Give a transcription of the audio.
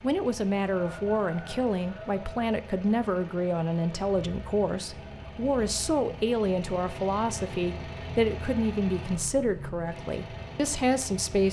When it was a matter of war and killing, my planet could never agree on an intelligent course. War is so alien to our philosophy that it couldn't even be considered correctly. This has some space